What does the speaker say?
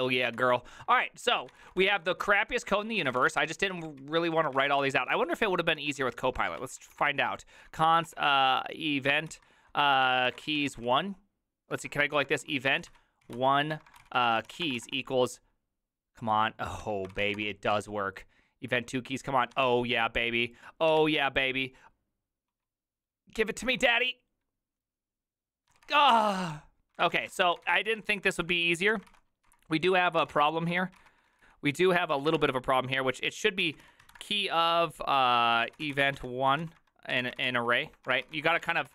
Oh, yeah, girl. All right, so we have the crappiest code in the universe. I just didn't really want to write all these out. I wonder if it would have been easier with Copilot. Let's find out. Const event keys 1. Let's see, can I go like this? Event 1 keys equals, come on. Oh, baby, it does work. Event 2 keys, come on. Oh, yeah, baby. Oh, yeah, baby. Give it to me, daddy. Ah. Okay, so I didn't think this would be easier. We do have a problem here. We do have a little bit of a problem here, which it should be key of event 1 in an array, right? You got to kind of